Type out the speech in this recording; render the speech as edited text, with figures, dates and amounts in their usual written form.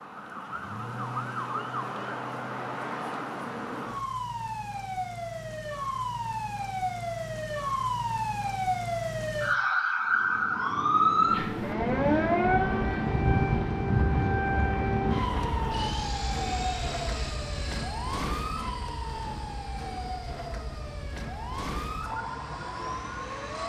(no speech)